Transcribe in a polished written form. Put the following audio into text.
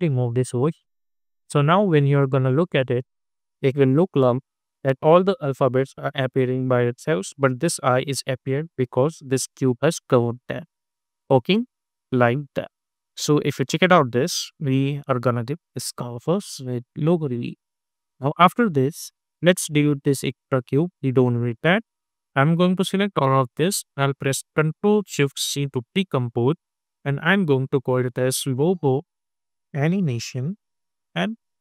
remove this voice. So now when you're gonna look at it, it will look that all the alphabets are appearing by themselves, but this I is appeared because this cube has covered that. Okay, like that. So if you check it out this, we are gonna dip this cover first with logo reveal. Now after this, let's delete this extra cube. We don't need that. I'm going to select all of this. I'll press Ctrl+Shift+C to decompose, and I'm going to call it as logo animation and